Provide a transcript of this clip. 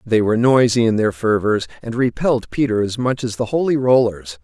They were noisy in their fervors and repelled Peter as much as the holy rollers.